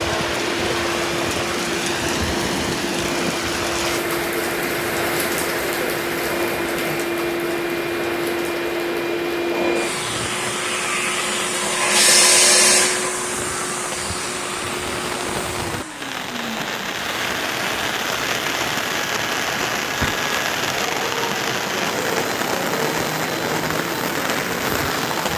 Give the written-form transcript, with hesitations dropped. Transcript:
(no speech)